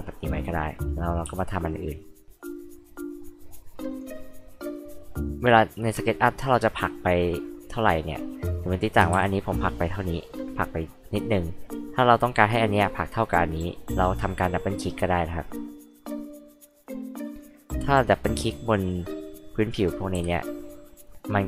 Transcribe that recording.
แบบนี้ไหมก็ได้แล้วเราก็มาทำอันอื่นเวลาใน SketchUp ถ้าเราจะผลักไปเท่าไหร่เนี่ยเป็นที่ต่างว่าอันนี้ผมผลักไปเท่านี้ผลักไปนิดนึงถ้าเราต้องการให้อันนี้ผลักเท่ากับอันนี้เราทำการดับเบิลคลิกก็ได้ครับถ้าดับเบิลคลิกบนพื้นผิวพวกนี้เนี่ยมัน